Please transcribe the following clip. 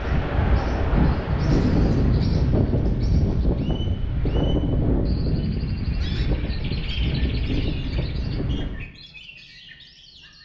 (no speech)